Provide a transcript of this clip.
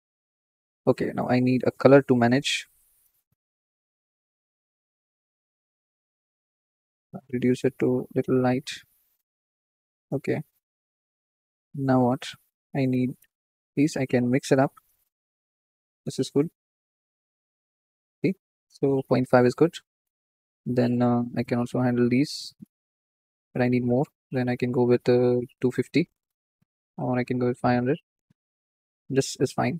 Okay, now I need a color to manage. Reduce it to little light. Okay, now what? I need these. I can mix it up. This is good. Okay, so 0.5 is good. Then I can also handle these, but I need more. Then I can go with 250, or I can go with 500. This is fine.